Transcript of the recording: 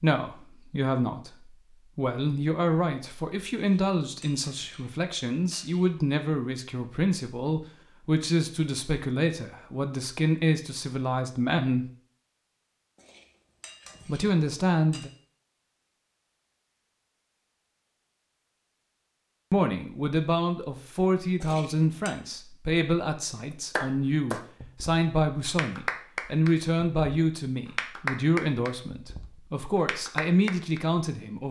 No, you have not. Well, you are right, for if you indulged in such reflections, you would never risk your principle, which is to the speculator what the skin is to civilized men. But you understand. Morning, with a bond of 40,000 francs, payable at sight on you, signed by Busoni, and returned by you to me, with your endorsement. Of course, I immediately counted him over